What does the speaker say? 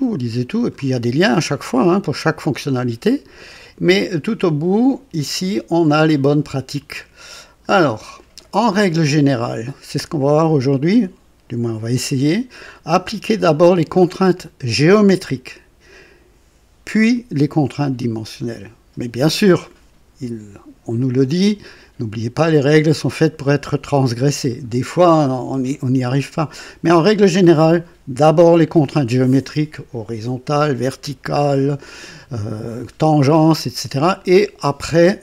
Vous lisez tout, et puis il y a des liens à chaque fois, pour chaque fonctionnalité. Mais tout au bout, ici, on a les bonnes pratiques. Alors, en règle générale, c'est ce qu'on va voir aujourd'hui, du moins on va essayer, appliquer d'abord les contraintes géométriques, puis les contraintes dimensionnelles. Mais bien sûr, on nous le dit, n'oubliez pas, les règles sont faites pour être transgressées. Des fois, on n'y arrive pas. Mais en règle générale, d'abord les contraintes géométriques, horizontales, verticales, tangentes, etc. Et après,